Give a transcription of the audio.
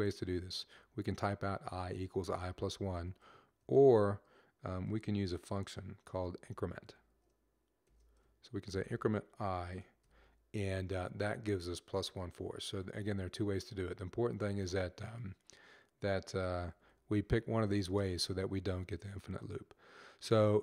ways to do this. We can type out I equals I plus 1, or we can use a function called increment. So we can say increment I, and that gives us +1 for us. So again, there are two ways to do it. The important thing is that we pick one of these ways so that we don't get the infinite loop. So